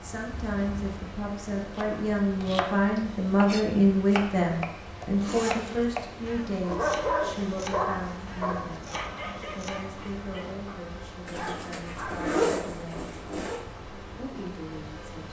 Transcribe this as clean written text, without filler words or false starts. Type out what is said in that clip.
Sometimes, if the pups are quite young, you will find the mother in with them, and for the first few days she will be found near them, but as they grow older she will become as far away from them. "What are you doing?" said